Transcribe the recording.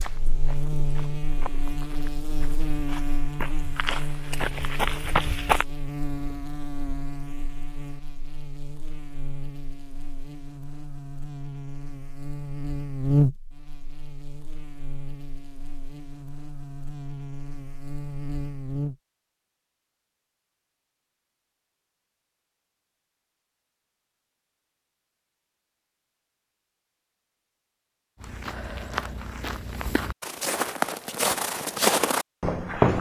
(no speech)